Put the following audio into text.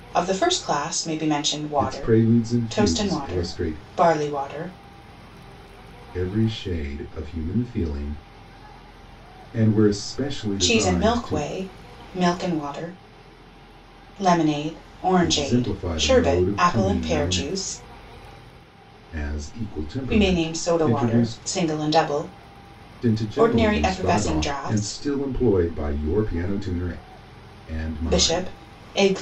Of the first class may be mentioned water, toast and water, barley water, every shade of human feeling, and we're especially cheese and milk way, milk and water, lemonade, orangeade, sherbet, apple and pear juice, as equal we may name soda water, single and double, ordinary effervescing draughts, and still employed by your piano tuner and mine. Bishop, egg